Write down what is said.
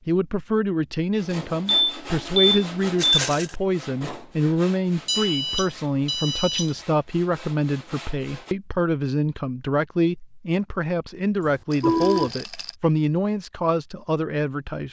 He would prefer to retain his income, persuade his readers to buy poison, and remain free personally from touching the stuff he recommended for pay. A part of his income, directly and perhaps indirectly the whole of it, from the annoyance caused to other advertisers.